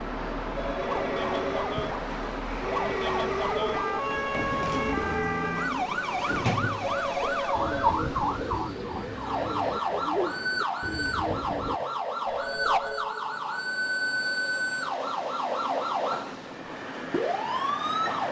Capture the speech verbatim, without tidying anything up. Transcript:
(no speech)